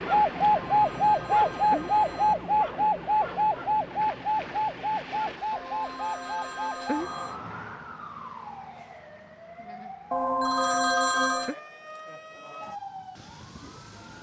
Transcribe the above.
(no speech)